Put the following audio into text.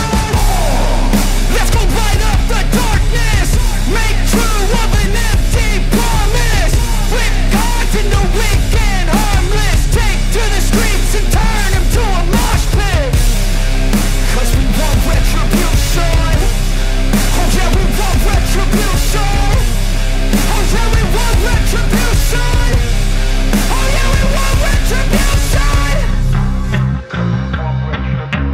Let's go light up the darkness, make true of an empty promise. Flip cards in the weak and harmless, take to the streets and turn them to a mosh pit. Cause we want retribution. Oh yeah, we want retribution. Oh yeah, we want retribution. Oh yeah, we want retribution.